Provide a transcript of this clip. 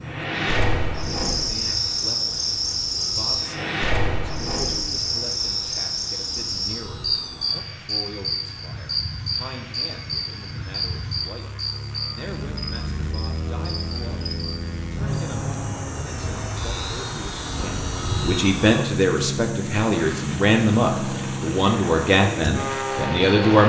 which he bent to their respective halyards and ran them up, the one to our gaff end, then the other to our